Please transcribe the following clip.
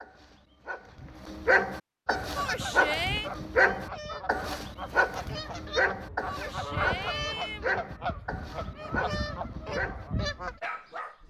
(no speech)